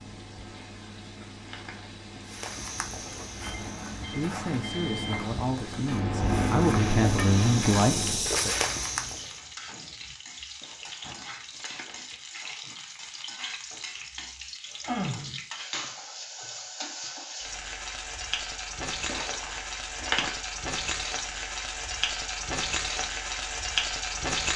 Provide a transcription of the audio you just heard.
Are you saying seriously what all this means? I will be handling him, do I?